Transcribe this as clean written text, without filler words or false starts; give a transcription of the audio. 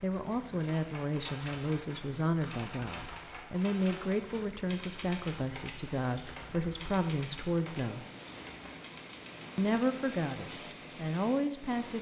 They were also in admiration how Moses was honored by God, and they made grateful returns of sacrifices to God for his providence towards them. Never forgot it, and always packed it